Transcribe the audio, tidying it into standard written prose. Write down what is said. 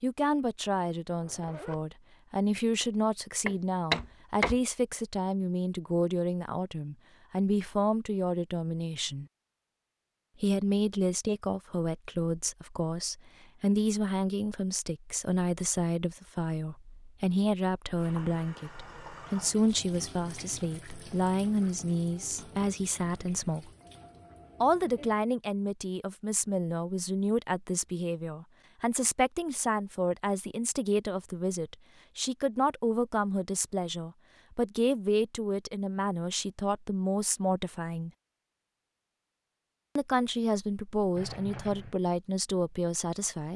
You can but try, returned Sandford, and if you should not succeed now, at least fix the time you mean to go during the autumn, and be firm to your determination. He had made Liz take off her wet clothes, of course, and these were hanging from sticks on either side of the fire, and he had wrapped her in a blanket, and soon she was fast asleep, lying on his knees as he sat and smoked. All the declining enmity of Miss Milner was renewed at this behaviour, and suspecting Sandford as the instigator of the visit, she could not overcome her displeasure, but gave way to it in a manner she thought the most mortifying. The country has been proposed, and you thought it politeness to appear satisfied.